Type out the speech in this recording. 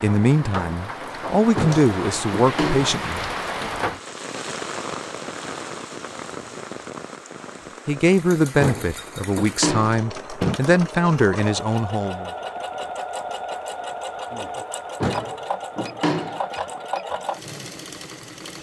In the meantime, all we can do is to work patiently. He gave her the benefit of a week's time and then found her in his own home.